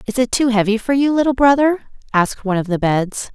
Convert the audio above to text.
"Is it too heavy for you, little brother?" asked one of the beds.